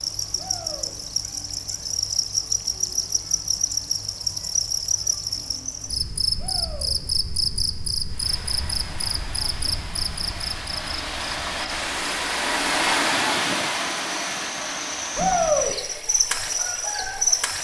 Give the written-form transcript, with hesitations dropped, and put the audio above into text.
(no speech)